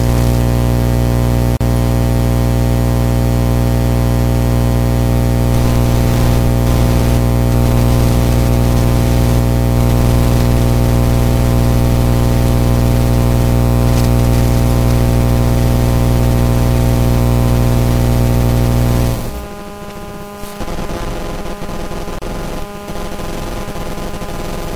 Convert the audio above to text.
(no speech)